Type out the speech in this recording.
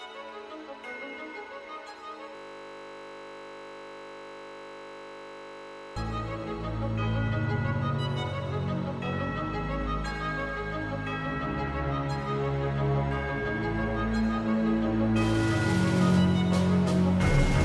(no speech)